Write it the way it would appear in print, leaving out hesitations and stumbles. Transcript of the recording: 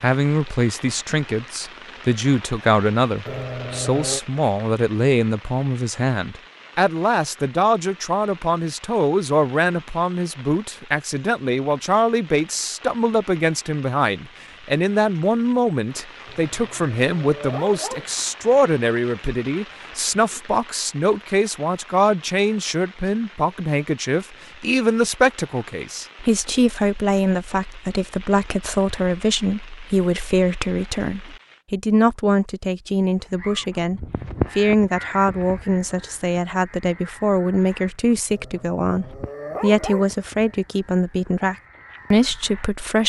Having replaced these trinkets, the Jew took out another, so small that it lay in the palm of his hand. At last the Dodger trod upon his toes or ran upon his boot accidentally while Charlie Bates stumbled up against him behind, and in that one moment they took from him with the most extraordinary rapidity snuff-box, note-case, watch-guard, chain, shirt-pin, pocket handkerchief, even the spectacle case. His chief hope lay in the fact that if the black had thought her a vision, he would fear to return. He did not want to take Jean into the bush again, fearing that hard walking such as they had had the day before would make her too sick to go on. Yet he was afraid to keep on the beaten track. He managed to put fresh